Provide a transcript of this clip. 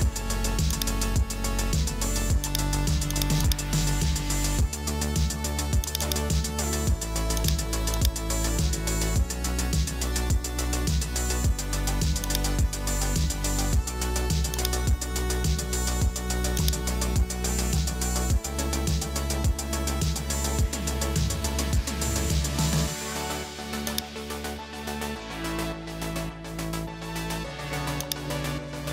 (no speech)